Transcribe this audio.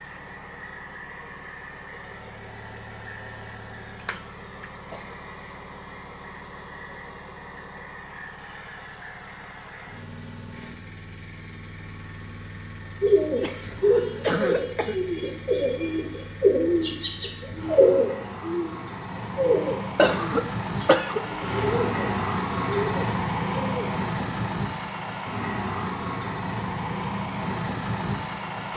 (no speech)